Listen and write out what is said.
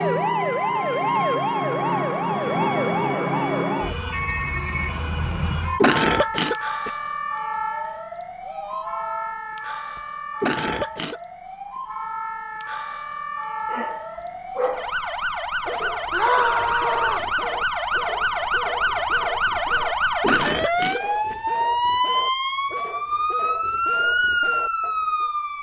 (no speech)